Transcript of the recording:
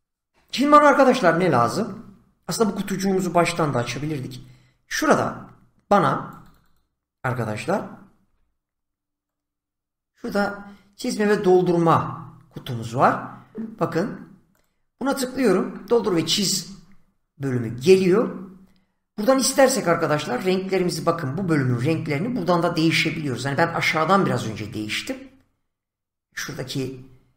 Şimdi bana arkadaşlar ne lazım? Aslında bu kutucuğumuzu baştan da açabilirdik. Şurada bana arkadaşlar şurada çizme ve doldurma kutumuz var. Bakın buna tıklıyorum. Doldur ve çiz bölümü geliyor. Buradan istersek arkadaşlar renklerimizi bakın bu bölümün renklerini buradan da değişebiliyoruz. Yani ben aşağıdan biraz önce değiştim. Şuradaki